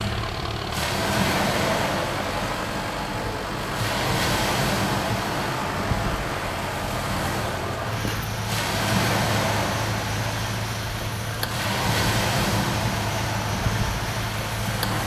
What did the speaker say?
(no speech)